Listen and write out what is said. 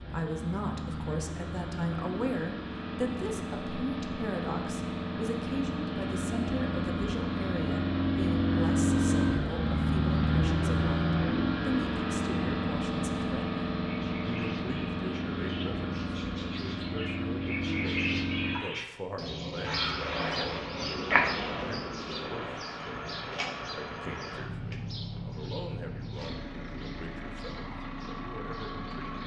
I was not, of course, at that time aware that this apparent paradox was occasioned by the center of the visual area being less susceptible of feeble impressions of light than the exterior portions of the retina. Please do make reference to expression of the view, both far and back. Alone have you brought into a richer self.